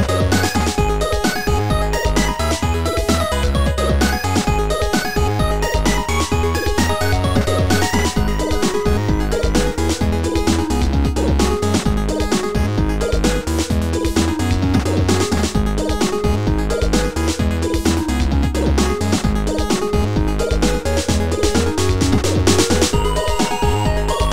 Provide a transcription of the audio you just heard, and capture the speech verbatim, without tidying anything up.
(no speech)